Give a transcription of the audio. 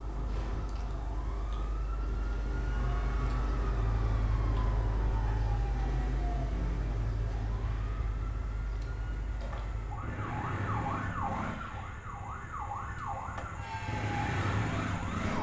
(no speech)